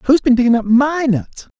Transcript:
Who's been digging up my nuts?